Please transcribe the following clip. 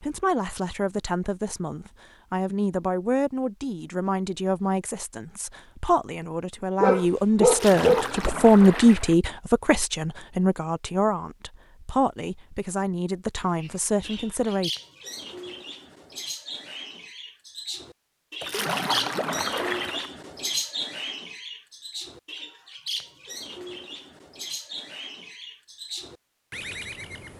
Since my last letter of the 10th of this month, I have neither by word nor deed reminded you of my existence, partly in order to allow you undisturbed to perform the duty of a Christian in regard to your aunt, partly because I needed the time for certain consideration.